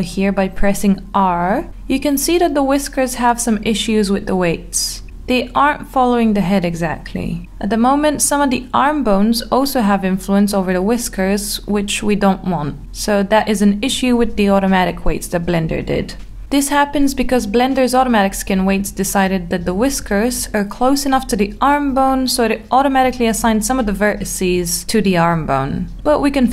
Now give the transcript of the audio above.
Here by pressing R, you can see that the whiskers have some issues with the weights. They aren't following the head exactly. At the moment, some of the arm bones also have influence over the whiskers, which we don't want. So that is an issue with the automatic weights that Blender did. This happens because Blender's automatic skin weights decided that the whiskers are close enough to the arm bone, so it automatically assigned some of the vertices to the arm bone. But we can